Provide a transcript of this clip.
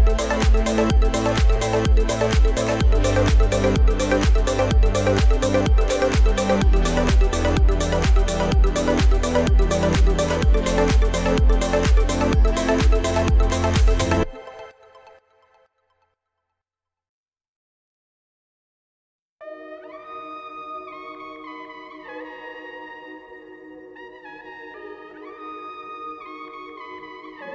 (no speech)